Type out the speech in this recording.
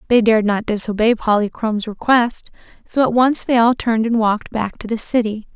They dared not disobey Polychrome's request, so at once they all turned and walked back to the city.